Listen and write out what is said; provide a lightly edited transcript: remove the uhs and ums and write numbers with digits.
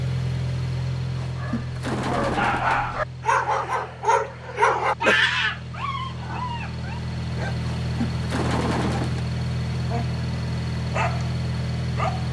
(no speech)